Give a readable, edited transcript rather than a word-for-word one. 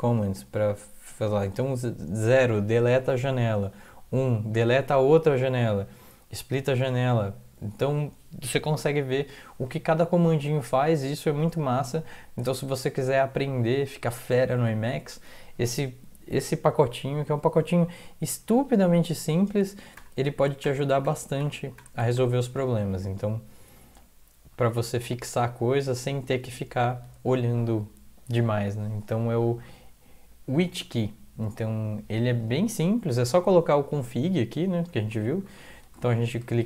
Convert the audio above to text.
comments para falar. Então 0, deleta a janela. 1, deleta a outra janela. Split a janela. Então você consegue ver o que cada comandinho faz, e isso é muito massa. Então se você quiser aprender, ficar fera no Emacs, esse pacotinho, que é um pacotinho estupidamente simples, ele pode te ajudar bastante a resolver os problemas. Então, para você fixar coisas sem ter que ficar olhando demais, né? Então é o WHKey. Então ele é bem simples, é só colocar o config aqui, né, que a gente viu. Então a gente clica